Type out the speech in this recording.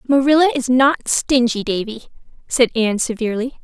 "Marilla is not stingy, Davy," said Anne severely.